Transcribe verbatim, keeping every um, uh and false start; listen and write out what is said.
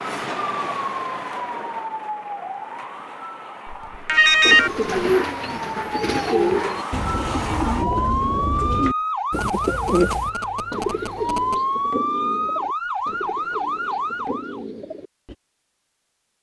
(no speech)